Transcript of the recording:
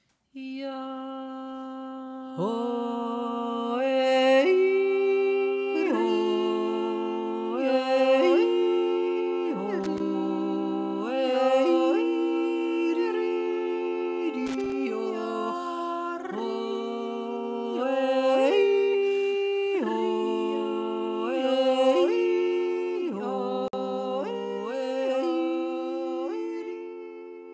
(no speech)